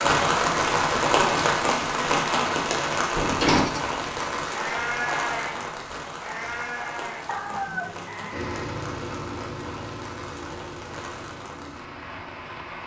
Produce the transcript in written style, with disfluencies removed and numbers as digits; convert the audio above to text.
(no speech)